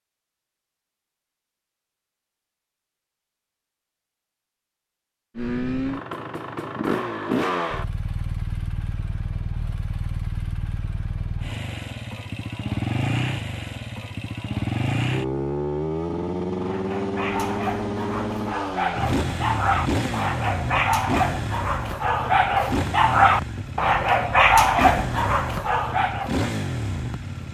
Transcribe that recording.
(no speech)